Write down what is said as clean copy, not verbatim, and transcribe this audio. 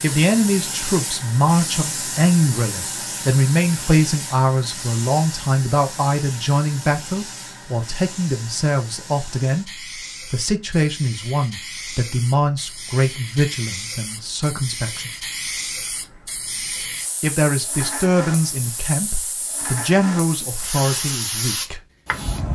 If the enemy's troops march up angrily and remain facing ours for a long time without either joining battle or taking themselves off again, the situation is one that demands great vigilance and circumspection. If there is disturbance in camp, the general's authority is weak.